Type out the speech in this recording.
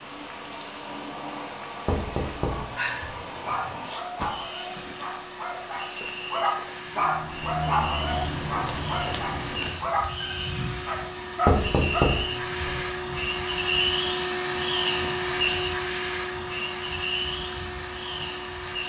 (no speech)